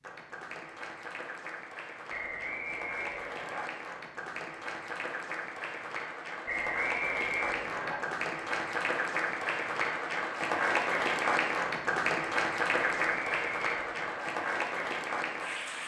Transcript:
(no speech)